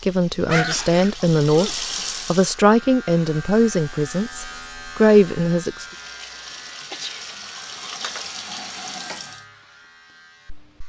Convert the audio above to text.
given to understand in the north of a striking and imposing presence, grave in his